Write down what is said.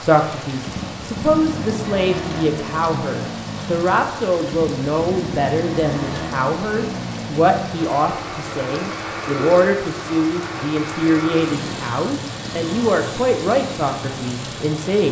Socrates. Suppose the slave to be a cowherd. The rhapsode will know better than the cowherd what he ought to say in order to soothe the infuriated cows? And you are quite right, Socrates, in saying